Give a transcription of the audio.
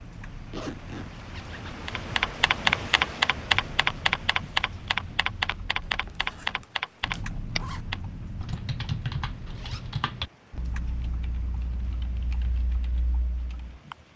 (no speech)